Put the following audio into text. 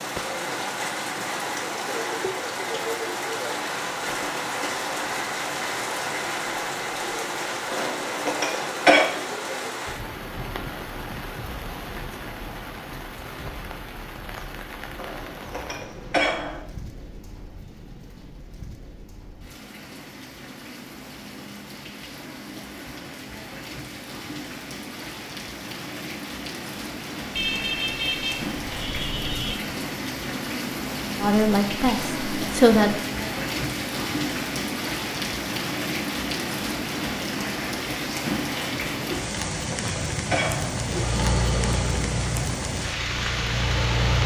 Water like this, so that